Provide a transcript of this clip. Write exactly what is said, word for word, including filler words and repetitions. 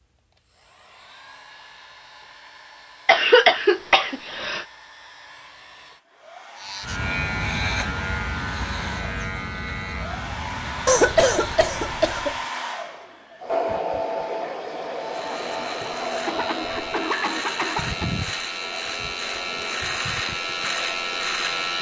(no speech)